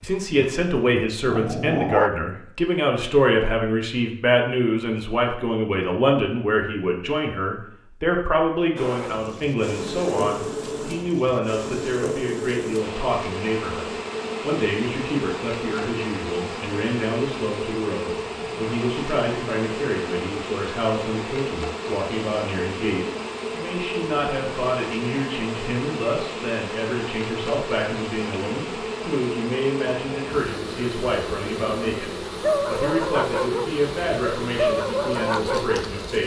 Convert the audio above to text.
Since he had sent away his servants and the gardener, giving out a story of having received bad news and his wife going away to London, where he would join her, they're probably going out of England and so on, he knew well enough that there would be a great deal of talk in the neighborhood. One day, Mr. Hebert left the earth as usual and ran down the slope to the road, when he was surprised to find the carriage waiting before his house and the coachman walking about near his gate. May she not have thought it easier to change him thus than ever to change herself back into being a woman, who, you may imagine, encouraged to see his wife running about naked. But he reflected it would be a bad reformation if he began to separate from his faith.